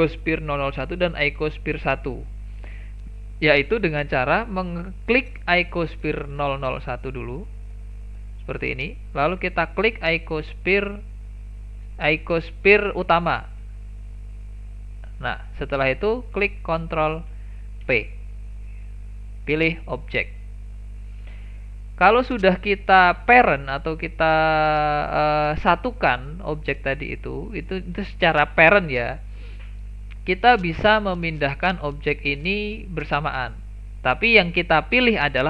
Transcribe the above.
Iosphere 001 dan Iosphere 1, yaitu dengan cara mengklik Iosphere 001 dulu seperti ini, lalu kita klik Iosphere utama. Nah, setelah itu klik Ctrl P, pilih objek. Kalau sudah kita parent atau kita satukan objek tadi itu secara parent ya, kita bisa memindahkan objek ini bersamaan. Tapi yang kita pilih adalah